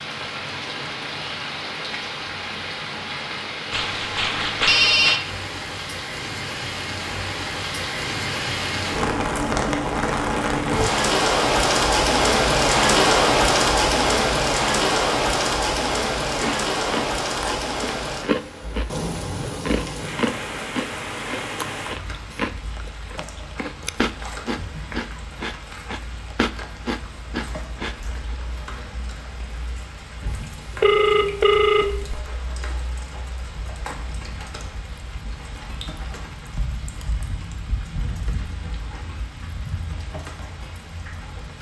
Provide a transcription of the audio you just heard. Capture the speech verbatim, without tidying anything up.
(no speech)